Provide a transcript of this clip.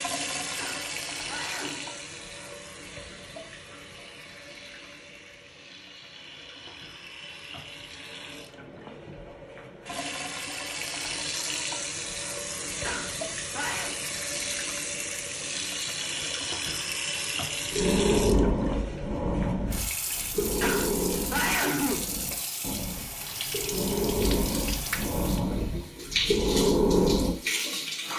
(no speech)